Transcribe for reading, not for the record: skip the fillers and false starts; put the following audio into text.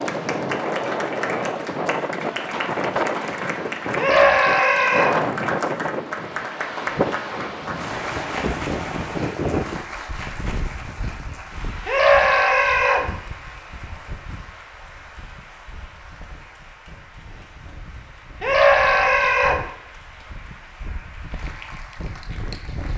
(no speech)